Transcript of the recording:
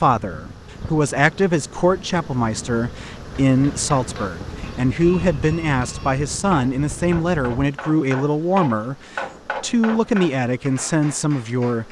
father, who was active as court chapelmeister in Salzburg, and who had been asked by his son in the same letter when it grew a little warmer to look in the attic and send some of your